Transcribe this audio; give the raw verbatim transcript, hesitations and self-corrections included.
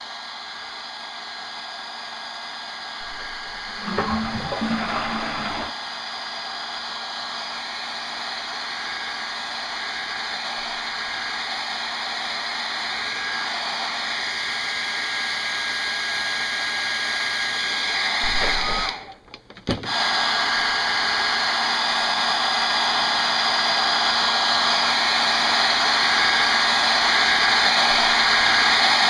(no speech)